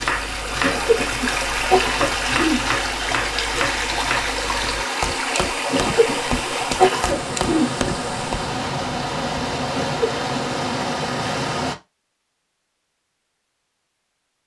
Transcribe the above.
(no speech)